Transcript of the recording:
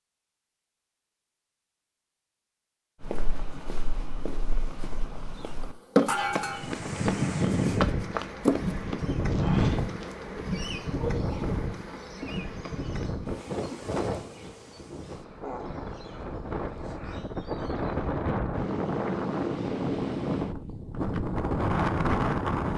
(no speech)